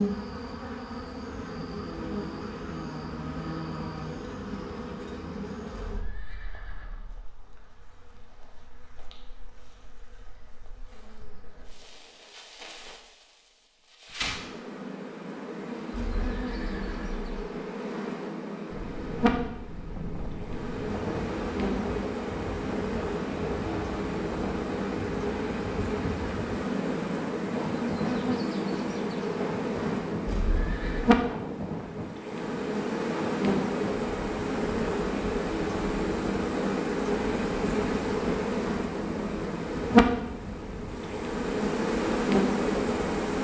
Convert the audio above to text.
(no speech)